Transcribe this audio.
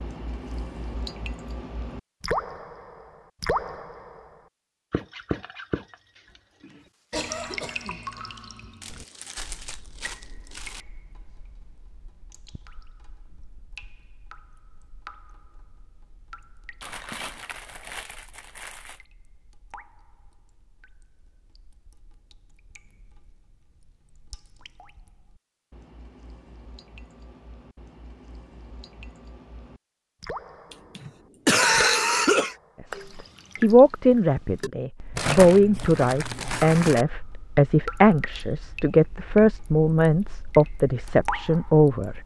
He walked in rapidly, bowing to right and left as if anxious to get the first moments of the reception over.